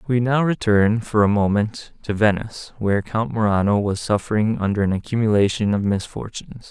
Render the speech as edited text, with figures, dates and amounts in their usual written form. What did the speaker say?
We now return for a moment to Venice, where Count Morano was suffering under an accumulation of misfortunes.